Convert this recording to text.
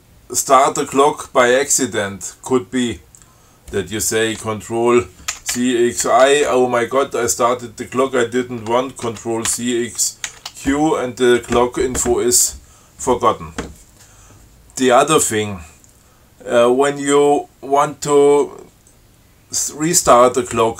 start the clock by accident. Could be that you say Control CXI, oh my god, I started the clock I didn't want, Control CXQ, and the clock info is forgotten. The other thing, when you want to restart the clock,